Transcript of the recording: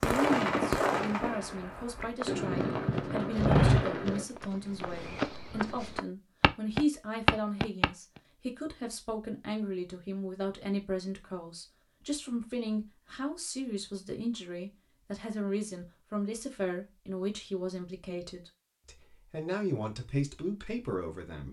The embarrassment caused by the strike had been an obstacle in Mr. Thornton's way, and often, when his eye fell on Higgins, he could have spoken angrily to him without any present cause, just from feeling how serious was the injury that had arisen from this affair in which he was implicated. And now you want to paste blue paper over them.